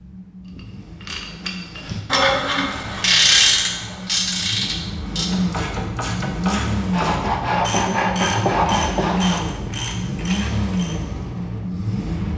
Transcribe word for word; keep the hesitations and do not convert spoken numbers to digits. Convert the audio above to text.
(no speech)